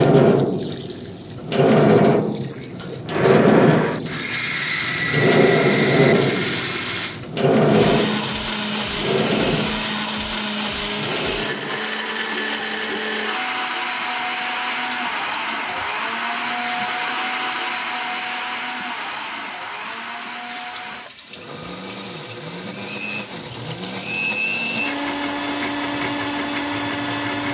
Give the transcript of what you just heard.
(no speech)